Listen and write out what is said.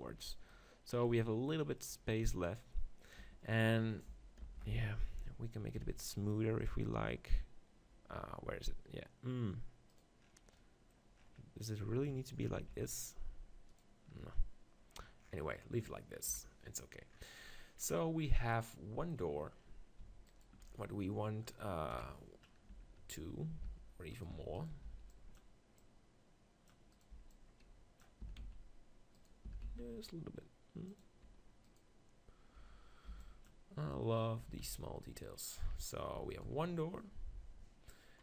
upwards. So we have a little bit space left, and yeah, we can make it a bit smoother if we like. Where is it? Yeah. Does it really need to be like this? No. Anyway, leave it like this. It's okay. So we have one door. What do we want? 2 or even more. Just a little bit. I love these small details. So we have one door,